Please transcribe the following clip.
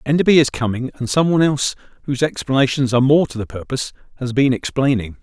Enderby is coming, and someone else whose explanations are more to the purpose has been explaining.